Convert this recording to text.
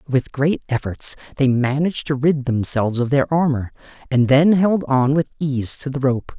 With great efforts, they managed to rid themselves of their armor, and then held on with ease to the rope.